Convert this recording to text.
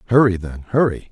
Hurry then, hurry.